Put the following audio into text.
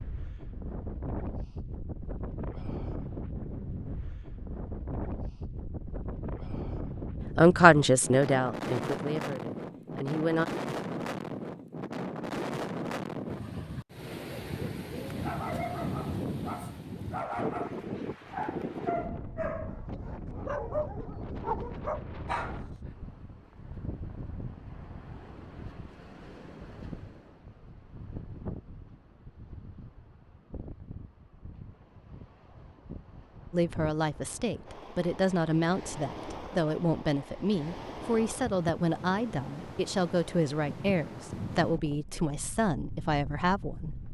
Unconscious, no doubt, and quickly averted, and he went on. Leave her a life estate, but it does not amount to that, though it won't benefit me, for he settled that when I die, it shall go to his right heirs. That will be to my son, if I ever have one.